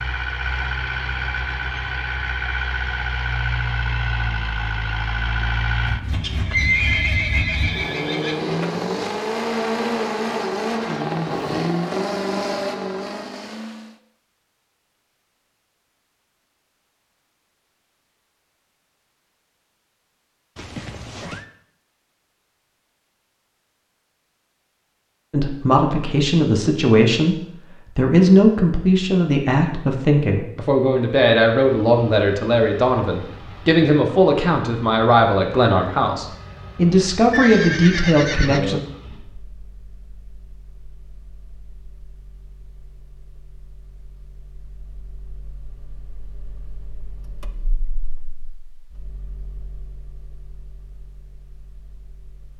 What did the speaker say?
Modification of the situation, there is no completion of the act of thinking. Before going to bed, I wrote a long letter to Larry Donovan, giving him a full account of my arrival at Glenarm House. In discovery of the detailed connection...